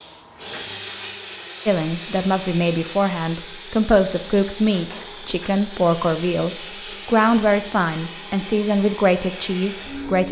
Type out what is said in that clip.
Filling, that must be made beforehand, composed of cooked meats, chicken, pork or veal, ground very fine and seasoned with grated cheese, grated